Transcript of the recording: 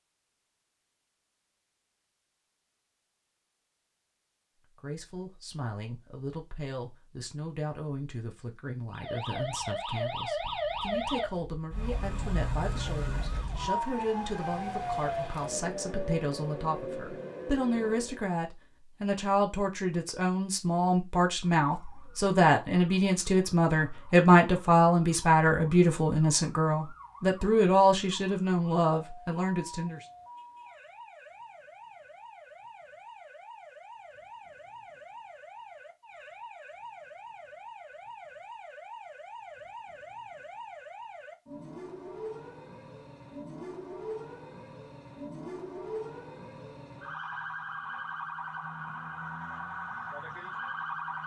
Graceful, smiling, a little pale, this no doubt owing to the flickering light of the unsnuffed candles. Can you take hold of Marie Antoinette by the shoulders, shove her into the bottom of a cart, and pile sacks of potatoes on the top of her? Spit on the aristocrat, and the child tortured its own small, parched mouth, so that, in obedience to its mother, it might defile and bespatter a beautiful, innocent girl. That through it all she should have known love, and learned its tenders.